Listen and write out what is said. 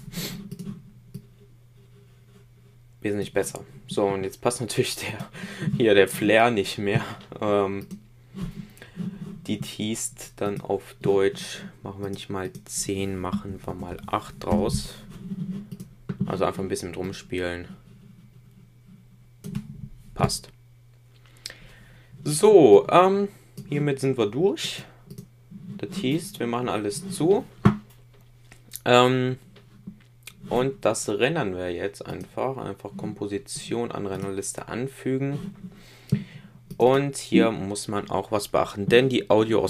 wesentlich besser. So, und jetzt passt natürlich der Flair nicht mehr. Die hieß dann auf Deutsch, machen wir nicht mal 10, machen wir mal 8 draus. Also einfach ein bisschen mit rumspielen. Passt. So, hiermit sind wir durch. Das hieß, wir machen alles zu. Und das rendern wir jetzt einfach. Einfach Komposition an Renderliste anfügen. Und hier muss man auch was beachten, denn die Audio